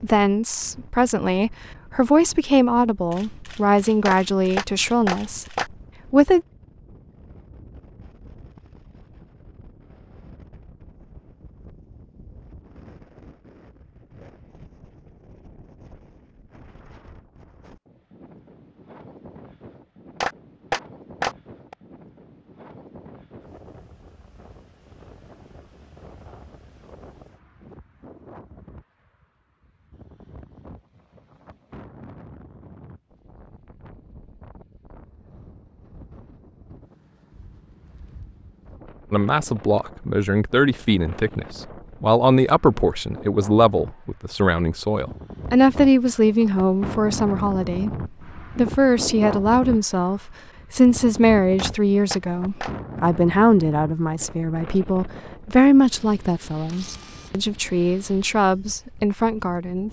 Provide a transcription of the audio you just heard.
Thence, presently, her voice became audible, rising gradually to shrillness. With a massive block measuring 30 feet in thickness, while on the upper portion it was level with the surrounding soil. Enough that he was leaving home for a summer holiday. The first he had allowed himself since his marriage 3 years ago. I've been hounded out of my sphere by people very much like that fellow. Of trees and shrubs in front gardens,